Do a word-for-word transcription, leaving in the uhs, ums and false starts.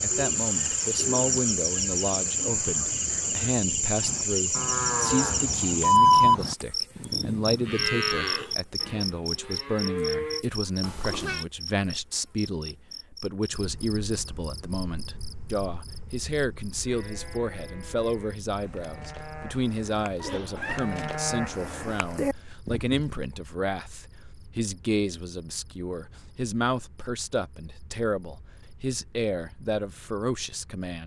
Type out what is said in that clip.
At that moment, the small window in the lodge opened. A hand passed through, seized the key and the candlestick, and lighted the taper at the candle which was burning there. It was an impression which vanished speedily, but which was irresistible at the moment. Jaw. His hair concealed his forehead and fell over his eyebrows. Between his eyes there was a permanent central frown, like an imprint of wrath. His gaze was obscure, his mouth pursed up and terrible, his air that of ferocious command.